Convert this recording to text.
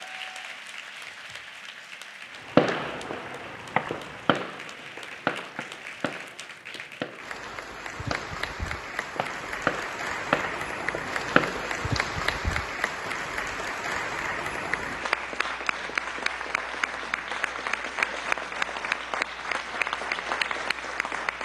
(no speech)